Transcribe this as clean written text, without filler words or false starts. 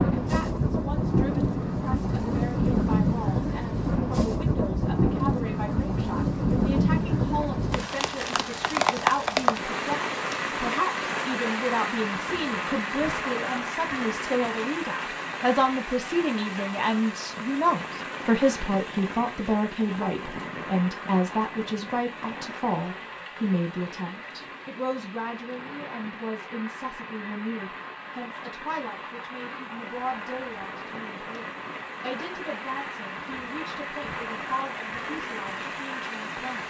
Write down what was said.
once driven past the barricade by walls and from the windows of the cabaret by grape shot, the attacking columns could venture into the street without being suspected, perhaps even without being seen, could briskly and suddenly steal the redoubt, as on the preceding evening, and who knows? For his part, he thought the barricade ripe, and as that which is ripe ought to fall, he made the attempt. It rose gradually and was incessantly renewed, hence a twilight which made even the broad daylight turn blue. By dint of advancing, he reached a point where the fog of the fuselage became transparent,